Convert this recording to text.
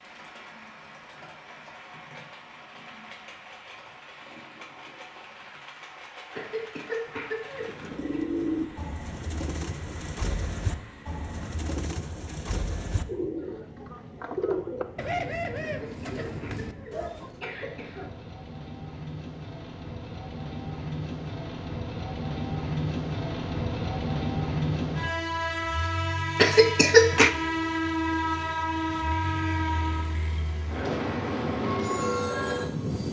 (no speech)